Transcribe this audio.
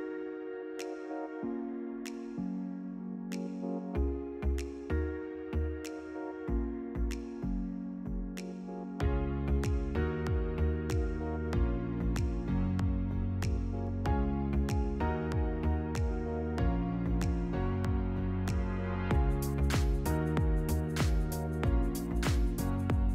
(no speech)